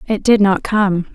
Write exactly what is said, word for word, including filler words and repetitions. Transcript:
It did not come.